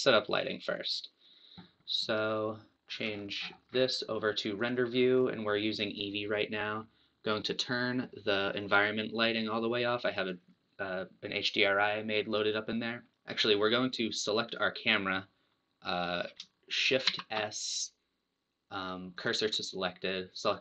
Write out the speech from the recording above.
set up lighting first. So change this over to render view, and we're using Eevee right now. Going to turn the environment lighting all the way off. I have an HDRI I made loaded up in there. Actually, we're going to select our camera, Shift S, cursor to selected, select